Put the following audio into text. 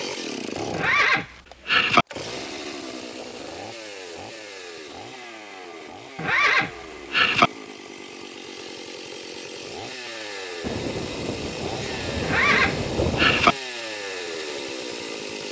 (no speech)